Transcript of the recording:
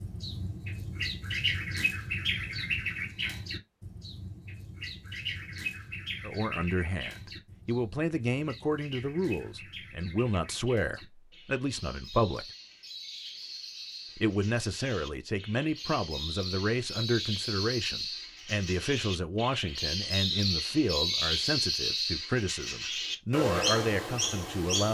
Or underhand. He will play the game according to the rules and will not swear, at least not in public. It would necessarily take many problems of the race under consideration, and the officials at Washington and in the field are sensitive to criticism, nor are they accustomed to allow